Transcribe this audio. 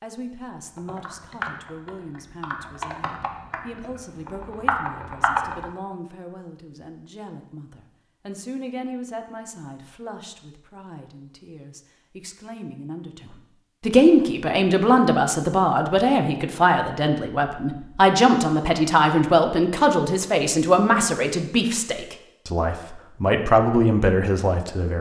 As we passed the modest cottage where William's parents resided, he impulsively broke away from my presence to bid a long farewell to his angelic mother, and soon again he was at my side, flushed with pride and tears, exclaiming in undertone. The gamekeeper aimed a blunderbuss at the bard, but ere he could fire the deadly weapon, I jumped on the petty tyrant whelp and cudgelled his face into a macerated beefsteak. Life might probably embitter his life to the very